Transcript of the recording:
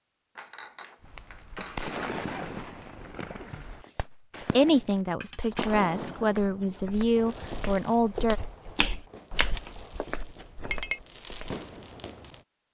Anything that was picturesque, whether it was a view or an old dirt